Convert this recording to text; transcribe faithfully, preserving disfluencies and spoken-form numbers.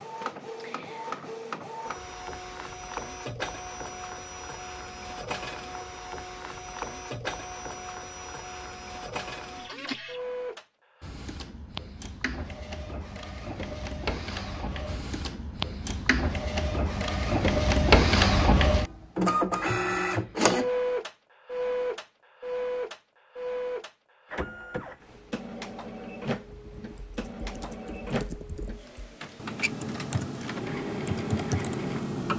(no speech)